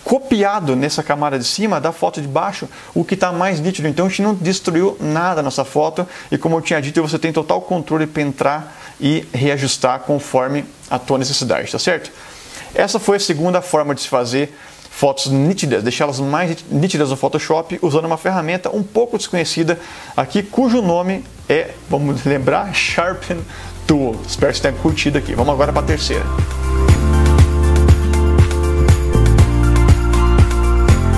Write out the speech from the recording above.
copiado nessa camada de cima da foto de baixo o que está mais nítido. Então a gente não destruiu nada da nossa foto e, como eu tinha dito, você tem total controle para entrar e reajustar conforme a tua necessidade, tá certo? Essa foi a segunda forma de se fazer fotos nítidas, deixá-las mais nítidas no Photoshop usando uma ferramenta um pouco desconhecida aqui, cujo nome é, vamos lembrar, Sharpen Tool. Espero que você tenha curtido aqui. Vamos agora para a terceira.